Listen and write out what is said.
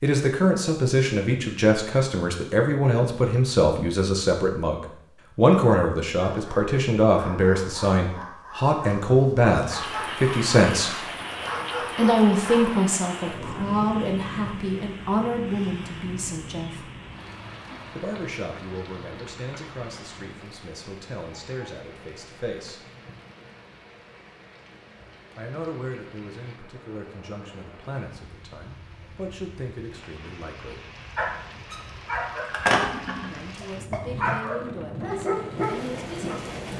It is the current supposition of each of Jeff's customers that everyone else but himself uses a separate mug. One corner of the shop is partitioned off and bears the sign, "Hot and cold baths, 50 cents. And I will think myself a proud and happy and honored woman to be so, Jeff. The barber shop, you will remember, stands across the street from Smith's Hotel and stares at it face to face. I am not aware that there was any particular conjunction of the planets at the time, but should think it extremely likely. And towards the big bay window at the